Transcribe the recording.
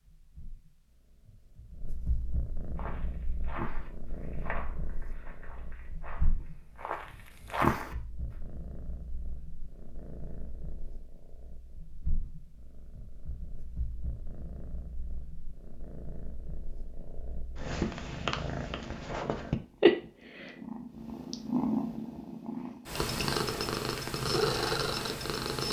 (no speech)